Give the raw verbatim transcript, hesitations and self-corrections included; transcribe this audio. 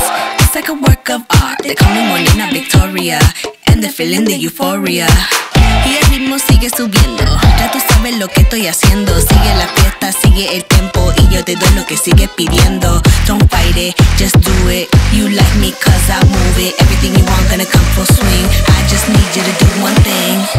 It's like a work of art. They call me Morena Victoria, and they're feeling the euphoria. Y el ritmo sigue subiendo, ya tú sabes lo que estoy haciendo. Sigue la fiesta, sigue el tempo, y yo te doy lo que sigue pidiendo. Don't fight it, just do it. You like me cause I move it. Everything you want gonna come full swing. I just need you to do one thing.